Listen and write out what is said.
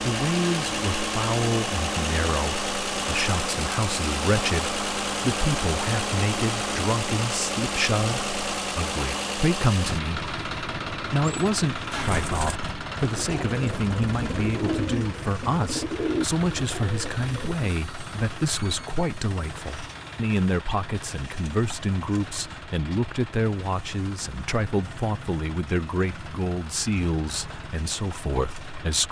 The ways were foul and narrow, the shops and houses wretched, the people half-naked, drunken, slipshod, ugly. They'd come to me. Now it wasn't, cried Bob, for the sake of anything he might be able to do for us, so much as for his kind way, that this was quite delightful. Me in their pockets and conversed in groups, and looked at their watches, and trifled thoughtfully with their great gold seals, and so forth, as